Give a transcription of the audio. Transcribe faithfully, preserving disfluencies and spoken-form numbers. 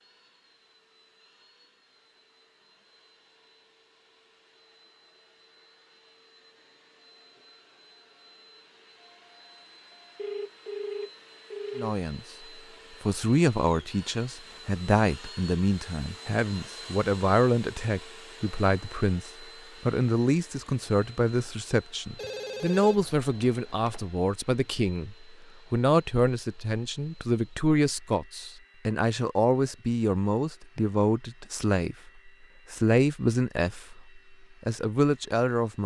Annoyance. For three of our teachers had died in the meantime. Heavens, what a virulent attack, replied the prince, not in the least disconcerted by this reception. The nobles were forgiven afterwards by the king, who now turned his attention to the victorious Scots. And I shall always be your most devoted slave. Slave with an F, as a village elder of